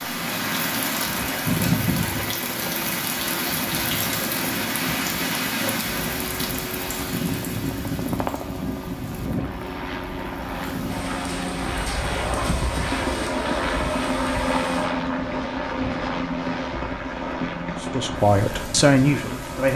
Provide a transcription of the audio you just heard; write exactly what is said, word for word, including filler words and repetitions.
Expired. So unusual.